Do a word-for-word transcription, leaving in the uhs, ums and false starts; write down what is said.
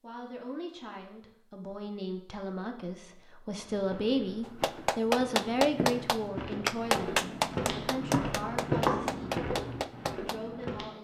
While their only child, a boy named Telemachus, was still a baby, there was a very great war in Troyland, a country far across the sea.